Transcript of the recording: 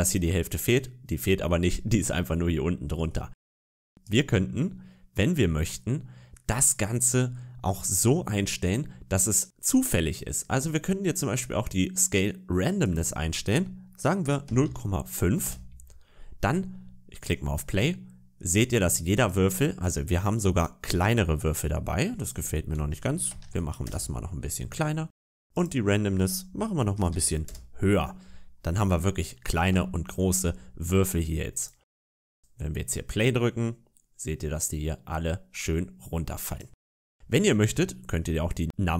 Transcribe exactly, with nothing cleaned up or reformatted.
dass hier die Hälfte fehlt. Die fehlt aber nicht, die ist einfach nur hier unten drunter. Wir könnten, wenn wir möchten, das Ganze auch so einstellen, dass es zufällig ist. Also wir könnten hier zum Beispiel auch die Scale Randomness einstellen. Sagen wir null Komma fünf. Dann, ich klicke mal auf Play, seht ihr, dass jeder Würfel, also wir haben sogar kleinere Würfel dabei. Das gefällt mir noch nicht ganz. Wir machen das mal noch ein bisschen kleiner. Und die Randomness machen wir noch mal ein bisschen höher. Dann haben wir wirklich kleine und große Würfel hier jetzt. Wenn wir jetzt hier Play drücken, seht ihr, dass die hier alle schön runterfallen. Wenn ihr möchtet, könnt ihr auch die Num